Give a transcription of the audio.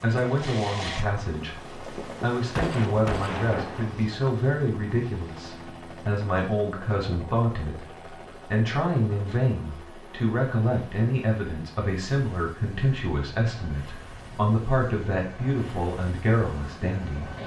As I went along the passage, I was thinking whether my dress could be so very ridiculous, as my old cousin thought it, and trying in vain to recollect any evidence of a similar contemptuous estimate on the part of that beautiful and garrulous dandy.